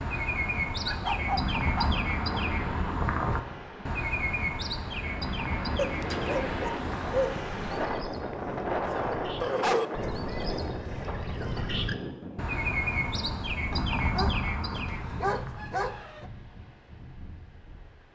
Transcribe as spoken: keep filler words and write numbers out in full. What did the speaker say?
(no speech)